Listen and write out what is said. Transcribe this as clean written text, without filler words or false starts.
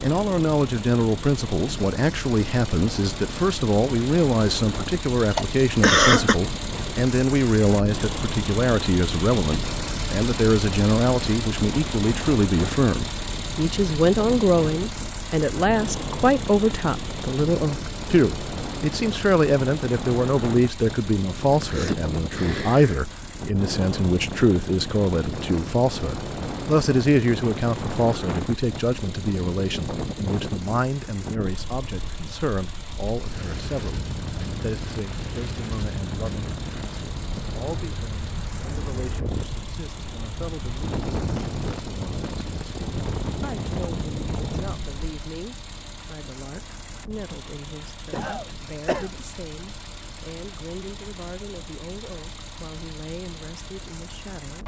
In all our knowledge of general principles, what actually happens is that first of all we realize some particular application of the principle, and then we realize that particularity is irrelevant, and that there is a generality which may equally truly be affirmed. Beeches went on growing, and at last quite overtopped the little oak. 2. It seems fairly evident that if there were no beliefs, there could be no falsehood, and no truth either, in the sense in which truth is correlated to falsehood. Thus it is easier to account for falsehood if we take judgment to be a relation in which the mind and the various objects concerned all occur severally. That is to say, Desdemona and loving Picasso all depend on the relation which subsists when Othello believes that Desdemona loves Cassio. "I told you you would not believe me," cried the lark, nettled in his turn. Bear did the same, and grinned into the bargain at the old oak, while he lay and rested in the shadow